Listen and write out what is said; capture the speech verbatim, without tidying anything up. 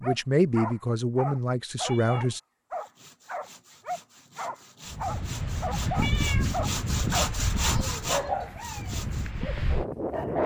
which may be because a woman likes to surround herself.